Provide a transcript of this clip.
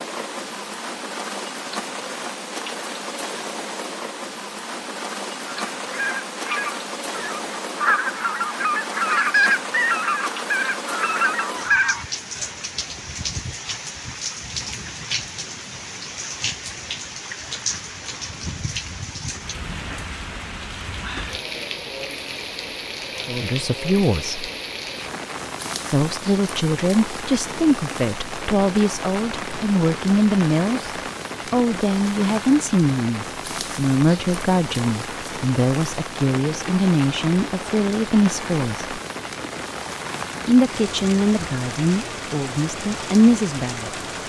There's the fjords. Those little children, just think of it, 12 years old and working in the mills. Oh, then you haven't seen me, murmured her guardian, and there was a curious intonation of relief in his voice. In the kitchen and the garden, old Mr. and Mrs. Bell